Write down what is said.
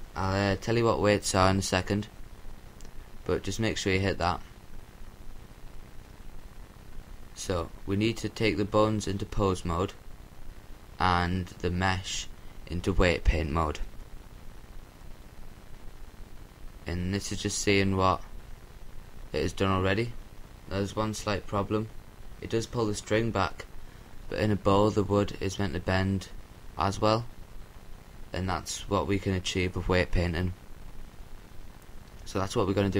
I'll tell you what weights are in a second, but just make sure you hit that. So we need to take the bones into pose mode and the mesh into weight paint mode, and this is just seeing what it has done already. There's one slight problem. It does pull the string back, but in a bow the wood is meant to bend as well, and that's what we can achieve with weight painting. So that's what we're going to do.